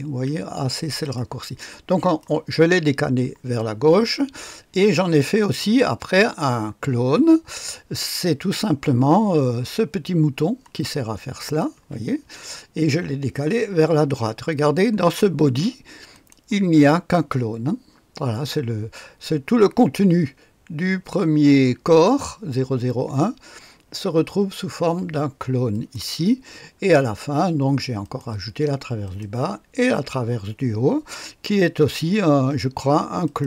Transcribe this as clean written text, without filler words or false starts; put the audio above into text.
Vous voyez, AC c'est le raccourci. Donc je l'ai décalé vers la gauche et j'en ai fait aussi après un clone. C'est tout simplement ce petit mouton qui sert à faire cela, voyez, et je l'ai décalé vers la droite. Regardez, dans ce body, il n'y a qu'un clone. Voilà, c'est tout le contenu du premier corps 001 se retrouve sous forme d'un clone ici, et à la fin donc j'ai encore ajouté la traverse du bas et la traverse du haut qui est aussi je crois un clone.